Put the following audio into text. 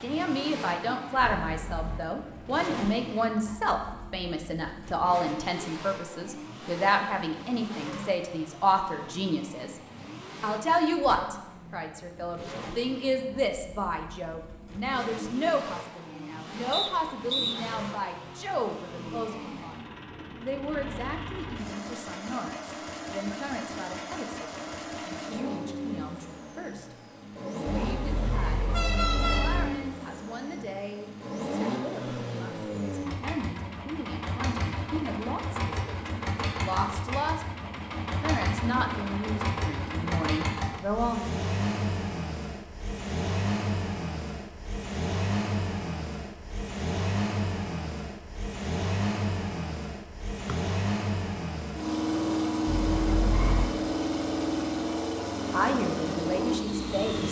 Damn me if I don't flatter myself, though. One can make oneself famous enough to all intents and purposes without having anything to say to these author geniuses. I'll tell you what, cried Sir Philip. The thing is this, by Jove. Now there's no possibility now, by Jove, of imposing upon you. They were exactly even for some yards. Then Clarence got ahead of Sir Philip, and he reached the elm tree first. He waved his hat, exclaiming, Clarence has won the day. Sir Philip came up to his companions, including and finding that he had lost his wager. Lost? Clarence not been used to drink in the morning, though all I hear that your ladyship's bay is